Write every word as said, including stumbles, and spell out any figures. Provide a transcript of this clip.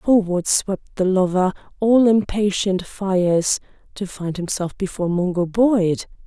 Forward swept the lover, all impatient fires, to find himself before Mungo Boyd,